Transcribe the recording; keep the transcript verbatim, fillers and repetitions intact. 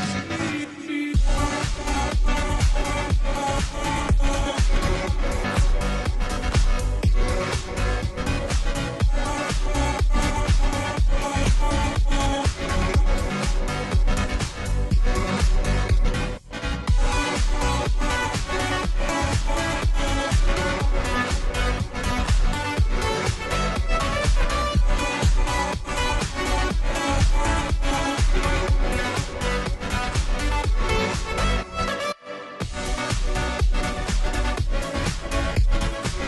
(no speech)